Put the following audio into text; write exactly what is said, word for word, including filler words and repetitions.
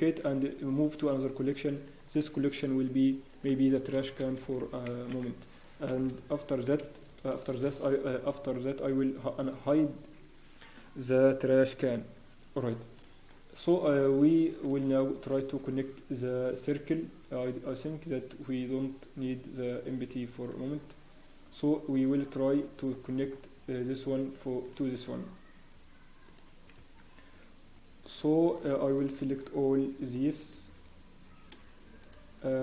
it and move to another collection. This collection will be maybe the trash can for a moment, and after that, after this, I uh, after that I will hide the trash can. All right. So uh, we will now try to connect the circle. I, I think that we don't need the empty for a moment. So we will try to connect uh, this one for to this one. So uh, I will select all these